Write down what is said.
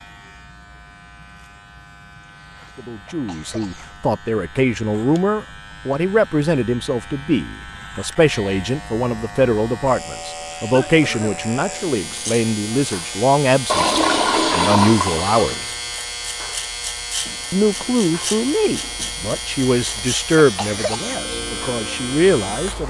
Jews who thought their occasional rumor what he represented himself to be, a special agent for one of the federal departments, a vocation which naturally explained the lizard's long absence and unusual hours. No clue for me. But she was disturbed nevertheless, because she realized that